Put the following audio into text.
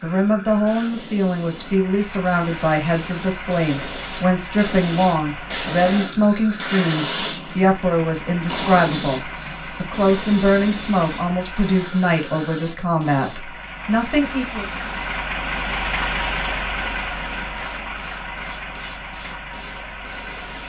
The rim of the hole in the ceiling was speedily surrounded by heads of the slain, whence dripping long, red and smoking streams. The uproar was indescribable. A close and burning smoke almost produced night over this combat. Nothing equaled.